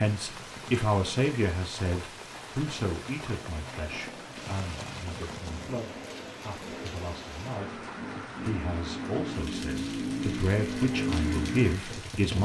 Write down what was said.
Hence, if our Saviour has said, "Whoso eateth my flesh and drinketh my blood hath everlasting life," he has also said, "The bread which I will give is